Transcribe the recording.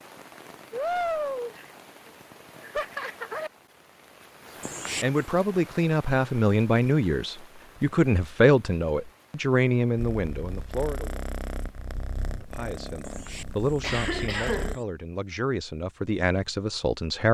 And would probably clean up 500,000 by New Year's. You couldn't have failed to know it. Geranium in the window and the Florida hyacinth. The little shop seemed multicolored and luxurious enough for the annex of a sultan's harem.